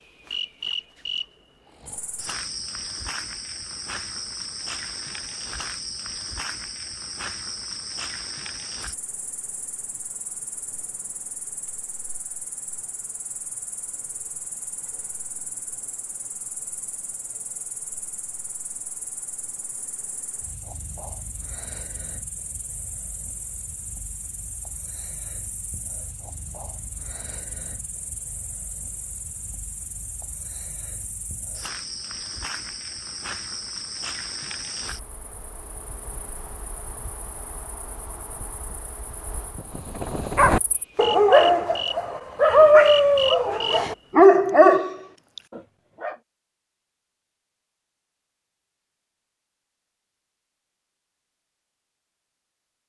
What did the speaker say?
(no speech)